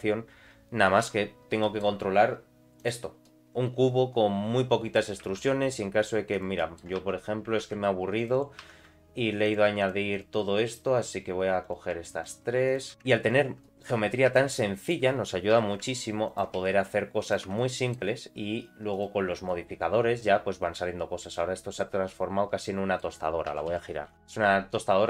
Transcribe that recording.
acción. Nada más que tengo que controlar esto. Un cubo con muy poquitas extrusiones y en caso de que, mira, yo por ejemplo es que me he aburrido y le he ido a añadir todo esto, así que voy a coger estas 3. Y al tener geometría tan sencilla nos ayuda muchísimo a poder hacer cosas muy simples y luego con los modificadores ya pues van saliendo cosas. Ahora esto se ha transformado casi en una tostadora, la voy a girar. Es una tostadora